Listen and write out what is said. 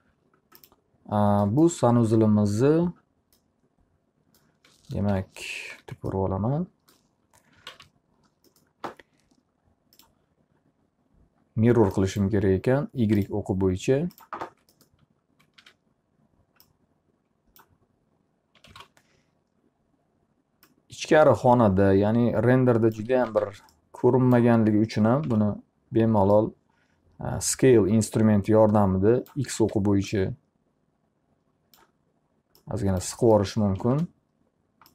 Bu sanuzilimizni demak tupurib olaman. Mirror qilishim kerak ekan, Y o'qi bo'yicha. Ichkari xonada, ya'ni renderda juda ham bir ko'rinmaganligi uchun ham buni bemalol scale instrument yordamida X o'qi bo'yicha ozgina siqib olish mumkin.